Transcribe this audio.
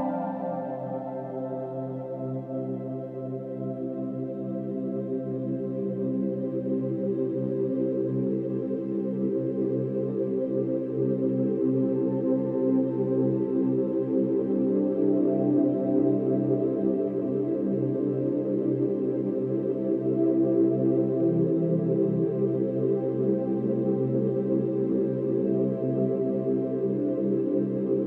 (no speech)